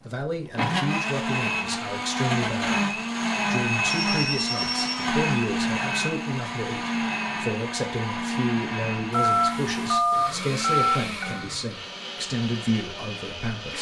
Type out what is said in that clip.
The valley and the huge Rocky Mountains are extremely barren. During 2 previous nights, the poor mules had absolutely nothing to eat, for excepting a few low resinous bushes, scarcely a plant can be seen. Extended view over the pampas.